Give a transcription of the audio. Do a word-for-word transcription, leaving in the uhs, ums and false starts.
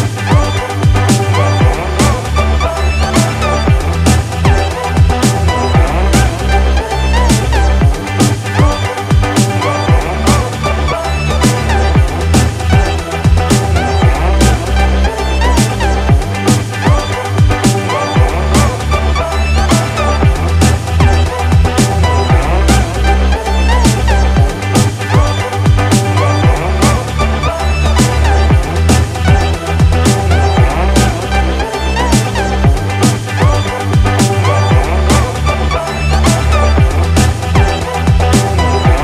(no speech)